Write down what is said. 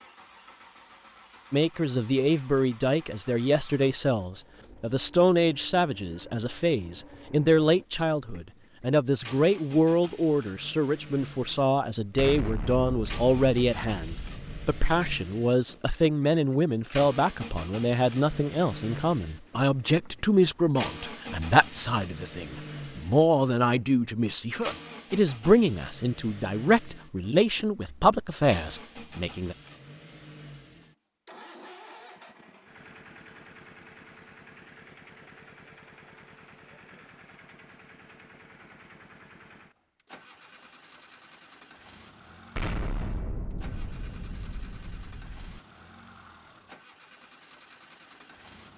Makers of the Avebury Dyke as their yesterday selves, of the Stone Age savages as a phase in their late childhood, and of this great world order Sir Richmond foresaw as a day where dawn was already at hand. The passion was a thing men and women fell back upon when they had nothing else in common. I object to Miss Grammont and that side of the thing more than I do to Miss Seyffert. It is bringing us into direct relation with public affairs, making the...